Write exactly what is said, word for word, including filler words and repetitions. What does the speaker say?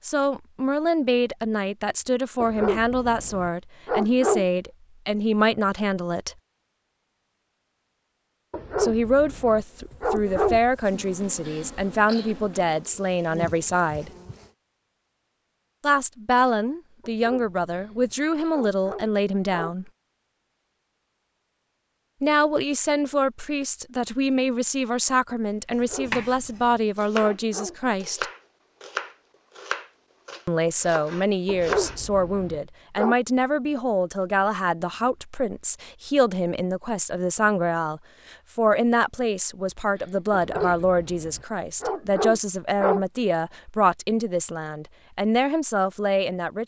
So Merlin bade a knight that stood afore him handle that sword, and he essayed, and he might not handle it. So he rode forth through the fair countries and cities, and found the people dead, slain on every side. Last Balin, the younger brother, withdrew him a little, and laid him down. Now will ye send for a priest, that we may receive our sacrament, and receive the blessed body of our Lord Jesus Christ? Lay so many years sore wounded, and might never behold till Galahad the haut prince healed him in the quest of the Sangreal, for in that place was part of the blood of our Lord Jesus Christ, that Joseph of Arimathea brought into this land, and there himself lay in that rich